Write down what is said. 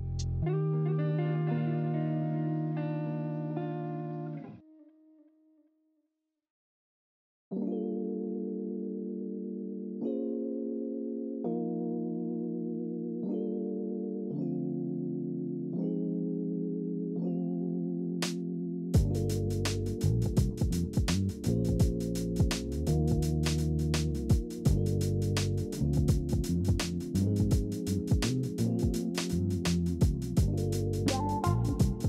(no speech)